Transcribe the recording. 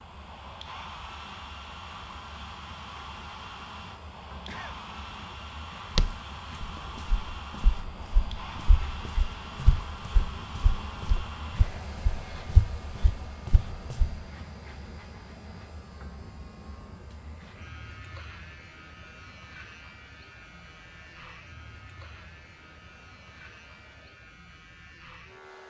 (no speech)